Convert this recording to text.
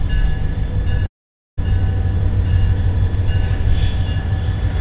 (no speech)